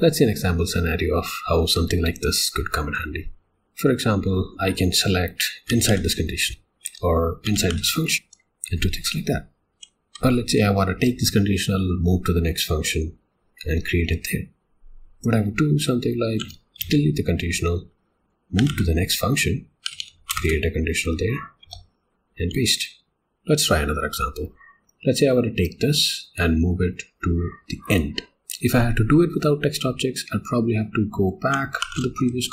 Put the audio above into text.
Let's see an example scenario of how something like this could come in handy. For example, I can select inside this condition or inside this function and do things like that. Or let's say I want to take this conditional, move to the next function and create it there. What I would do is something like delete the conditional, move to the next function, create a conditional there and paste. Let's try another example. Let's say I want to take this and move it to the end. If I had to do it without text objects, I'd probably have to go back to the previous